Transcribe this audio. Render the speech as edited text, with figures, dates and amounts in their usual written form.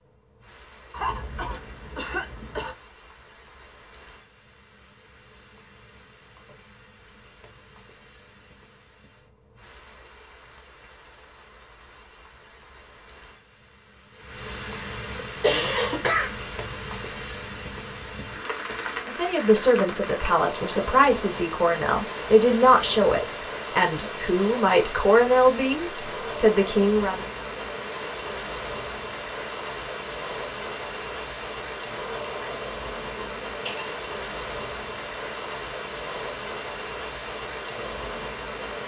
If any of the servants at the palace were surprised to see Coronel, they did not show it. "And who might Coronel be?" said the king rather.